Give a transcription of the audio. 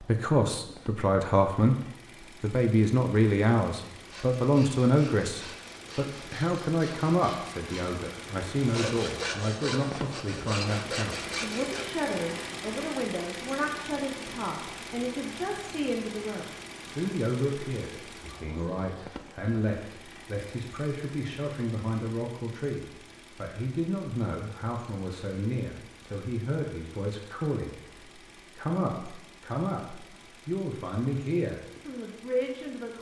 "Because," replied Halfman, "the baby is not really ours, but belongs to an ogress." "But how can I come up?" said the ogre. "I see no door, and I could not possibly climb that tower." The wooden shutters over the windows were not shut at the top, and you could just see into the room. Soon the ogre appeared, looking right and left, lest his prey should be sheltering behind a rock or tree. But he did not know Halfman was so near till he heard his voice calling, "Come up, come up, you'll find me here." From the bridge into the